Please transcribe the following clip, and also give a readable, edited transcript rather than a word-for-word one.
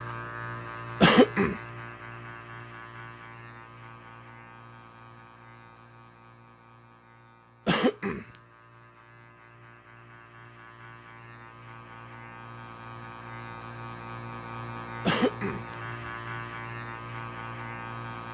(no speech)